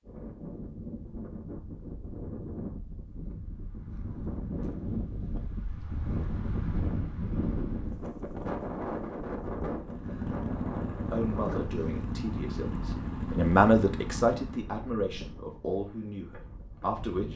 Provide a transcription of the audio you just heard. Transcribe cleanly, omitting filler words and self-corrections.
Own mother during a tedious illness, in a manner that excited the admiration of all who knew her, after which